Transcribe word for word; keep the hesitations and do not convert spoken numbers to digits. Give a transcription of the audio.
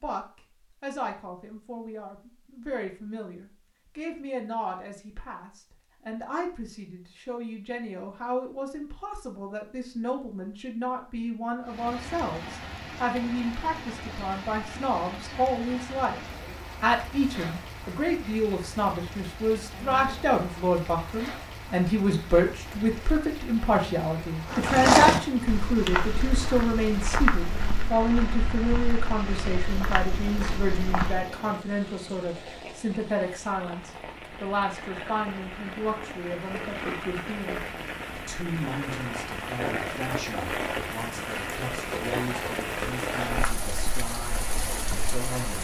Buck, as I call him, for we are very familiar, gave me a nod as he passed, and I proceeded to show Eugenio how it was impossible that this nobleman should not be one of ourselves, having been practised upon by snobs all his life. At Eton, a great deal of snobbishness was thrashed out of Lord Buckram, and he was birched with perfect impartiality. The transaction concluded, the two still remained seated, falling into familiar conversation by degrees verging into that confidential sort of sympathetic silence, the last refinement and luxury of unaffected good humor. Two mountains to fall flashing, once they touched the waves of the blue skies of the sky, so